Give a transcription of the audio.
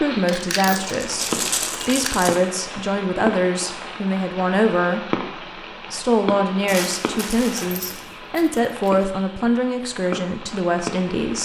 proved most disastrous. These pirates, joined with others whom they had won over, stole Laudonniere's 2 pinnaces and set forth on a plundering excursion to the West Indies.